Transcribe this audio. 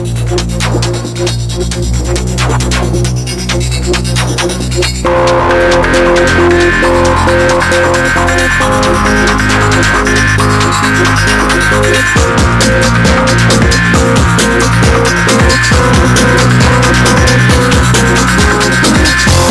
(no speech)